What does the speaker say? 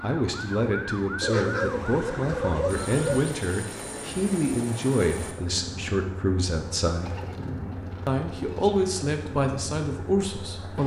I was delighted to observe that both my father and Winter keenly enjoyed this short cruise outside. He always slept by the side of Ursus.